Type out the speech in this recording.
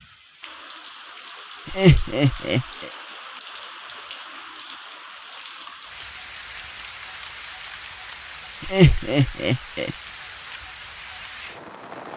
(no speech)